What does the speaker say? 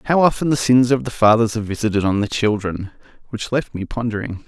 How often the sins of the fathers are visited on the children, which left me pondering.